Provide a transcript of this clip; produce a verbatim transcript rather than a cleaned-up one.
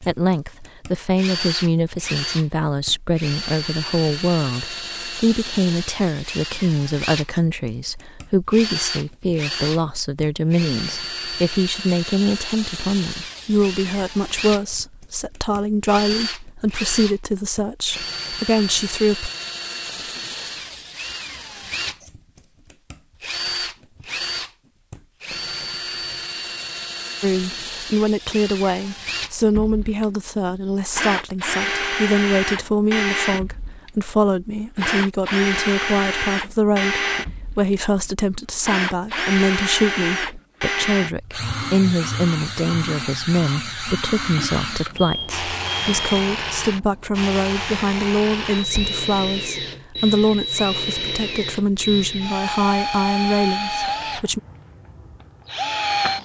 At length, the fame of his munificence and valor spreading over the whole world, he became a terror to the kings of other countries, who grievously feared the loss of their dominions if he should make any attempt upon them. "You will be hurt much worse," said Tarling dryly, and proceeded to the search. Again she threw a room, and when it cleared away, Sir Norman beheld a third and less startling sight. He then waited for me in the fog, and followed me until he got me into a quiet part of the road, where he first attempted to sandbag and then to shoot me. But Cheldric, in his imminent danger of his men, betook himself to flight. His colt stood back from the road behind a lawn innocent of flowers, and the lawn itself was protected from intrusion by high iron railings, which